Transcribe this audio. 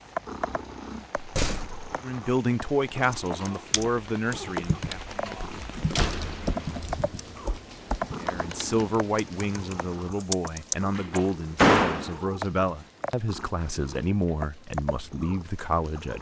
Children building toy castles on the floor of the nursery in the there in silver white wings of the little boy and on the golden tails of Rosabella. Have his classes anymore and must leave the college at